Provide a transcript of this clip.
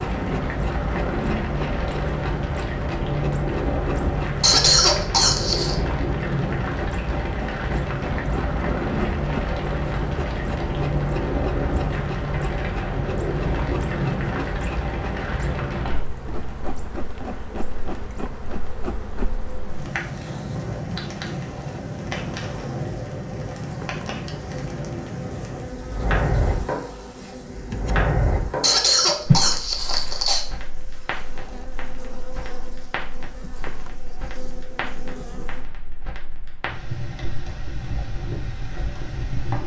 (no speech)